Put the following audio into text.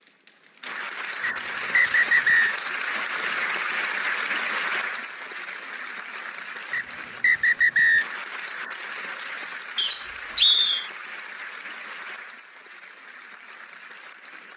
(no speech)